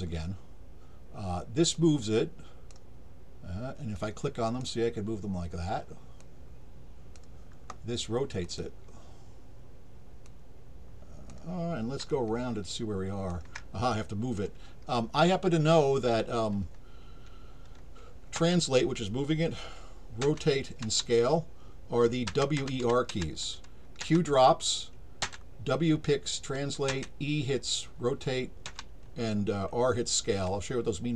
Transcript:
again. This moves it, and if I click on them, see, I can move them like that. This rotates it. And let's go around and see where we are. I have to move it. I happen to know that translate, which is moving it, rotate, and scale are the WER keys. Q drops, W picks translate, E hits rotate, and R hits scale. I'll show you what those mean.